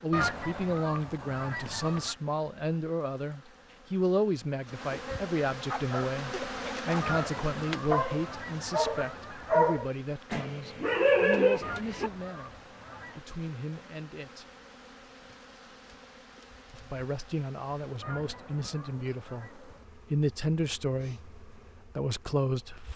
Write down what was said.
always creeping along the ground to some small end or other, he will always magnify every object in the way, and consequently will hate and suspect everybody that comes in the most innocent manner between him and it, by resting on all that was most innocent and beautiful in the tender story that was closed